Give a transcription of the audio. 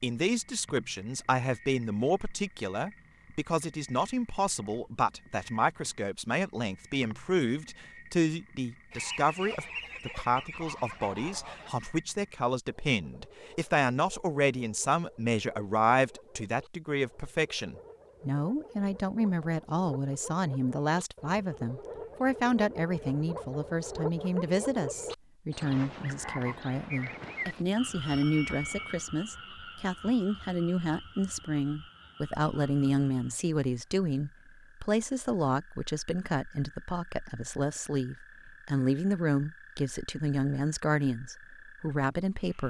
In these descriptions I have been the more particular because it is not impossible but that microscopes may at length be improved to the discovery of the particles of bodies on which their colours depend, if they are not already in some measure arrived to that degree of perfection. No, and I don't remember at all what I saw in him the last 5 of them, for I found out everything needful the first time he came to visit us, returned Mrs. Carey quietly. If Nancy had a new dress at Christmas, Kathleen had a new hat in the spring. Without letting the young man see what he is doing, places the lock which has been cut into the pocket of his left sleeve, and leaving the room, gives it to the young man's guardians, who wrap it in paper